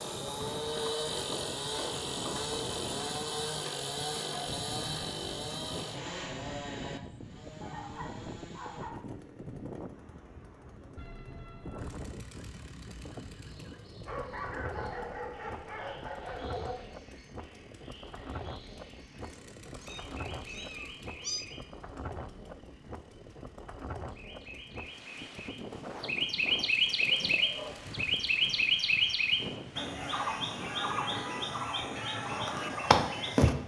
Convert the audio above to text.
(no speech)